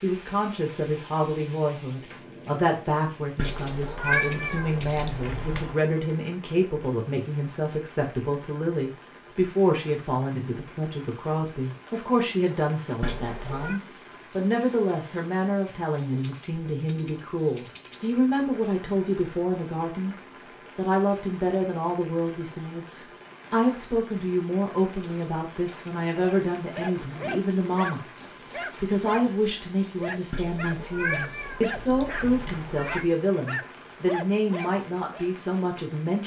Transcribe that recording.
He was conscious of his hobbling boyhood, of that backwardness on his part in assuming manhood which had rendered him incapable of making himself acceptable to Lily before she had fallen into the clutches of Crosbie. Of course she had done so at that time, but nevertheless her manner of telling him seemed to him to be cruel. "Do you remember what I told you before in the garden? That I loved him better than all the world besides? I have spoken to you more openly about this than I have ever done to anybody, even to Mamma, because I have wished to make you understand my feelings." It so proved himself to be a villain that his name might not be so much as mentioned